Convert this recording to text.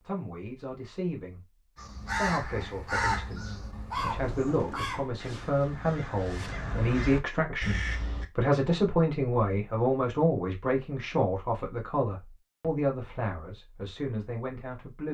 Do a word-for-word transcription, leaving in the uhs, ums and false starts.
Tumbleweeds are deceiving. Flower thistle, for instance, which has the look of promising firm handhold and easy extraction, but has a disappointing way of almost always breaking short off at the collar. All the other flowers, as soon as they went out of bloom,